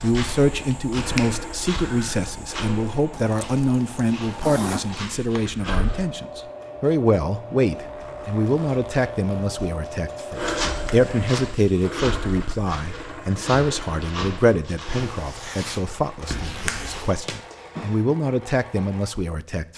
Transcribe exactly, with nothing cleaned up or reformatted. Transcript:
We will search into its most secret recesses and will hope that our unknown friend will pardon us in consideration of our intentions. Very well, wait, and we will not attack them unless we are attacked first. Ayrton hesitated at first to reply, and Cyrus Harding regretted that Pencroft had so thoughtlessly put this question. And we will not attack them unless we are attacked